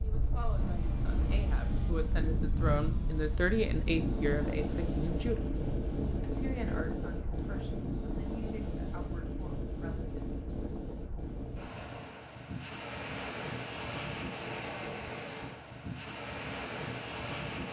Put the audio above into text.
He was followed by his son Ahab, who ascended the throne in the 38th year of Asa, king of Judah. Assyrian art found expression in delineating the outward form rather than history.